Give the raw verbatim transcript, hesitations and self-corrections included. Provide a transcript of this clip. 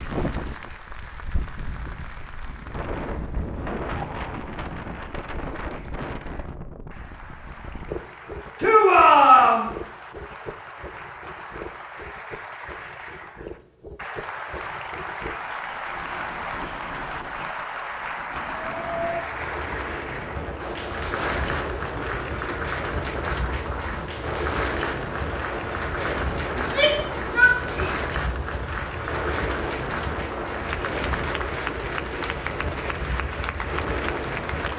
(no speech)